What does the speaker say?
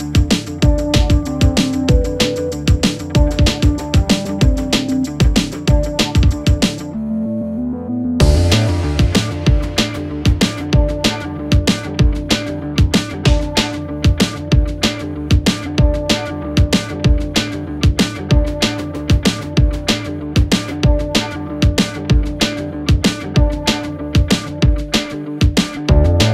(no speech)